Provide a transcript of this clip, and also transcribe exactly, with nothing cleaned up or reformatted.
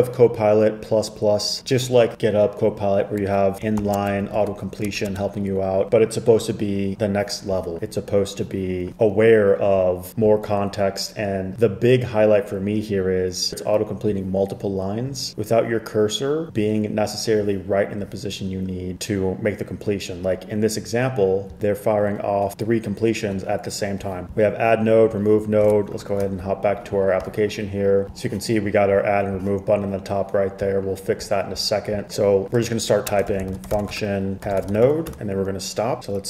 Copilot plus plus, just like GitHub Copilot, where you have inline auto completion helping you out, but it's supposed to be the next level. It's supposed to be aware of more context. And the big highlight for me here is it's auto completing multiple lines without your cursor being necessarily right in the position you need to make the completion. Like in this example, they're firing off three completions at the same time. We have add node, remove node. Let's go ahead and hop back to our application here. So you can see we got our add and remove button in the top right there. We'll fix that in a second. So we're just going to start typing function add node, and then we're going to stop. So let's